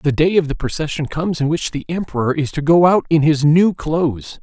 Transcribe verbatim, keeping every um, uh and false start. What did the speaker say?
The day of the procession comes in which the emperor is to go out in his new clothes.